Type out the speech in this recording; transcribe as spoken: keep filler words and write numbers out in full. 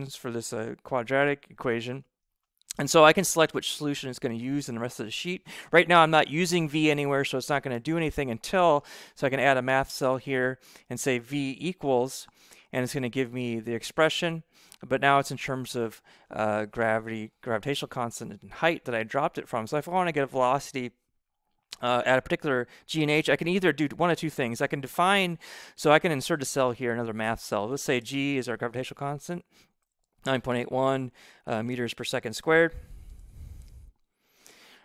for this uh, quadratic equation. And so I can select which solution it's going to use in the rest of the sheet. Right now I'm not using V anywhere, so it's not going to do anything until, so I can add a math cell here and say V equals, and it's going to give me the expression, but now it's in terms of uh, gravity, gravitational constant and height that I dropped it from. So if I want to get a velocity Uh, at a particular G and H, I can either do one of two things. I can define, so I can insert a cell here, another math cell. Let's say G is our gravitational constant, nine point eight one uh, meters per second squared.